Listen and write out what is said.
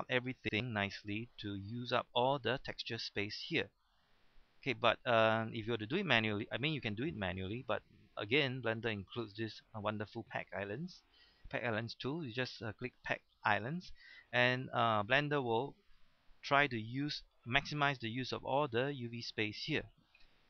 everything nicely to use up all the texture space here. Okay, but if you were to do it manually, I mean you can do it manually, but again Blender includes this wonderful pack islands tool. You just click pack islands, and Blender will try to maximize the use of all the UV space here.